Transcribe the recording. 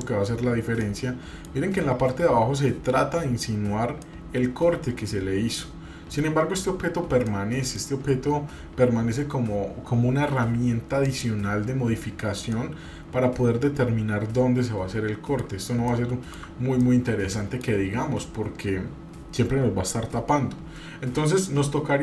que va a hacer la diferencia. Miren que en la parte de abajo se trata de insinuar el corte que se le hizo. Sin embargo, este objeto permanece como una herramienta adicional de modificación para poder determinar dónde se va a hacer el corte. Esto no va a ser muy interesante que digamos, porque siempre nos va a estar tapando. Entonces nos tocaría